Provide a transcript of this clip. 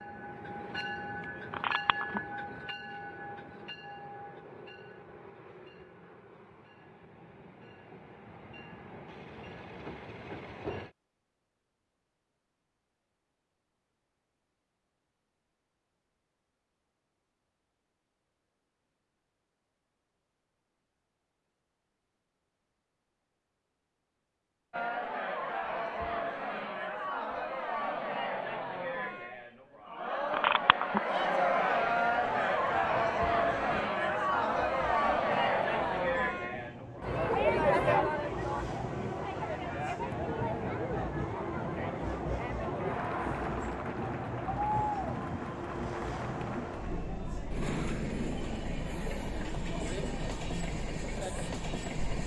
(no speech)